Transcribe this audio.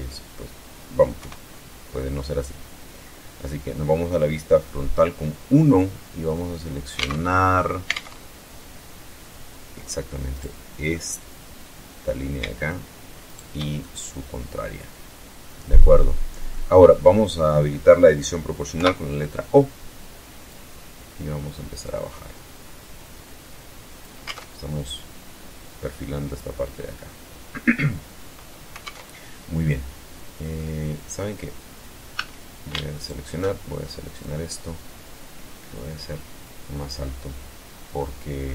pues vamos, puede no ser así. Así que nos vamos a la vista frontal con 1 y vamos a seleccionar exactamente esta línea de acá y su contraria. De acuerdo. Ahora vamos a habilitar la edición proporcional con la letra O y vamos a empezar a bajar. Estamos perfilando esta parte de acá. Muy bien. ¿Saben qué? Voy a seleccionar esto. Lo voy a hacer más alto porque